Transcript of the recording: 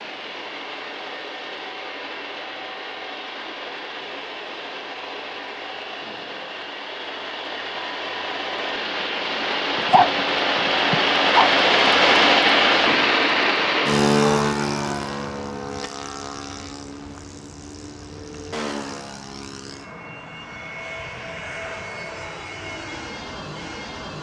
(no speech)